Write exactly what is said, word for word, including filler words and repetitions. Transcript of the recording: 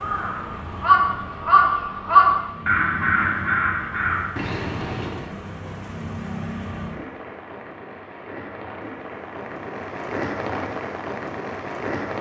(no speech)